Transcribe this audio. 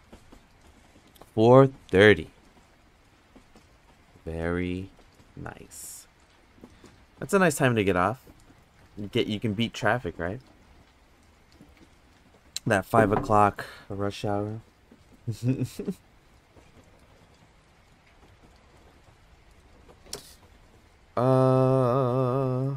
430. Very nice. That's a nice time to get off. You can beat traffic, right? That 5 o'clock rush hour.